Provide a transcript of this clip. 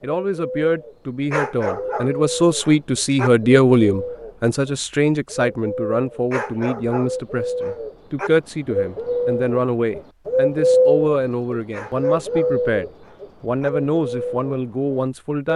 It always appeared to be her turn, and it was so sweet to see her dear William, and such a strange excitement to run forward to meet young Mr. Preston, to curtsy to him, and then run away. And this over and over again. One must be prepared. One never knows if one will go one's full time.